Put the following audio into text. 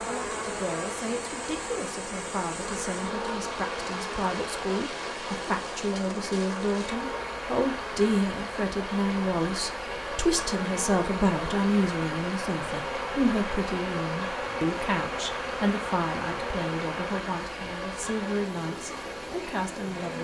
Say it's ridiculous if my father to send her to Miss Braxton's private school, a factory overseer's daughter. Oh dear, fretted Nan Wallace, twisting herself about uneasily on the sofa in her pretty room. The couch and the firelight played over her white hair with silvery lights and cast a lovely